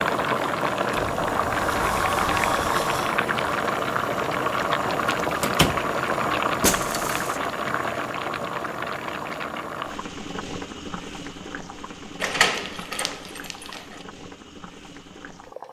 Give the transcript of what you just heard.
(no speech)